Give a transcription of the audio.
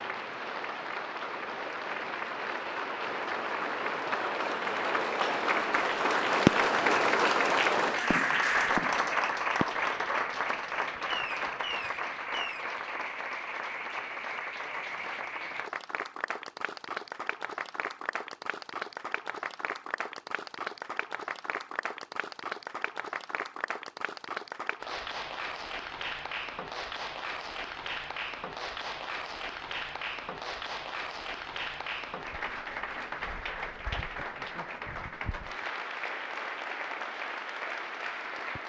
(no speech)